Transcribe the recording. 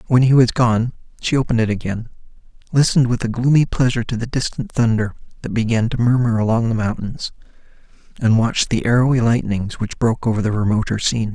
When he was gone, she opened it again, listened with a gloomy pleasure to the distant thunder that began to murmur along the mountains, and watched the arrowy lightnings which broke over the remoter scene.